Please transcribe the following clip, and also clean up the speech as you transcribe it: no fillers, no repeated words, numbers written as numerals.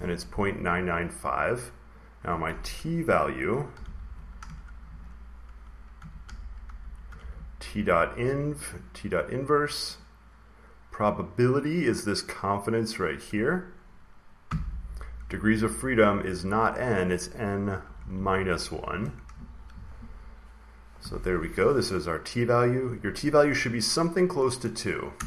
and it's 0.995. Now my t value, t.inverse, probability is this confidence right here. Degrees of freedom is not n, it's n minus 1. So there we go, this is our t value. Your t value should be something close to 2.